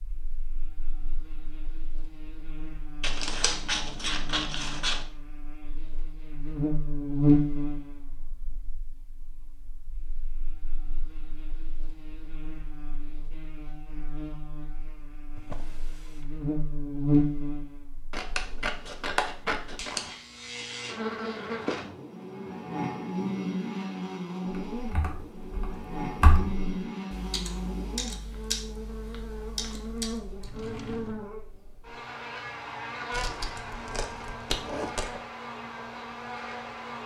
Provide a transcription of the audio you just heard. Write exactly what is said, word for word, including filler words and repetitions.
(no speech)